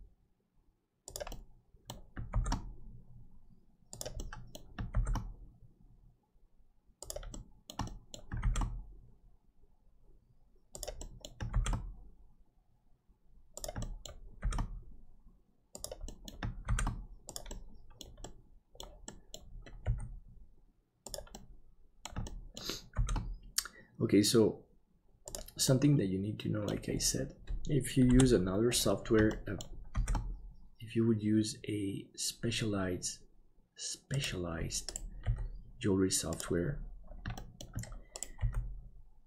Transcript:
Okay, so something that you need to know, like I said, if you use another software, if you would use a specialized jewelry software,